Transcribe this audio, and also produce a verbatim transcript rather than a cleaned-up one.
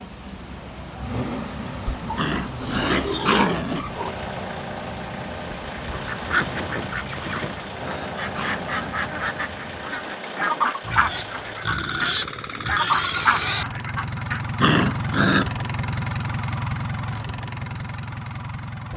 (no speech)